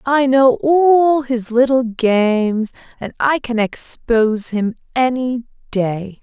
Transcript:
I know all his little games, and I can expose him any day.